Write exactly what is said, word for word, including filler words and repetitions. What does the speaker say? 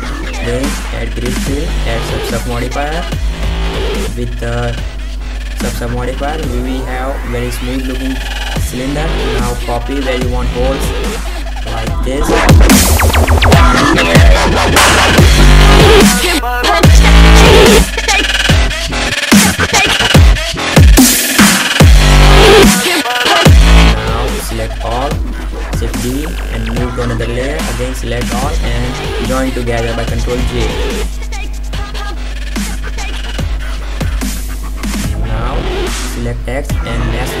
Then add grid fill, add sub sub modifier. With the sub sub modifier we will have very smooth looking cylinder. Now copy where you want holes like this. Now select all, shift D and move to another layer. Again select all and join together by control J. Now select X and nest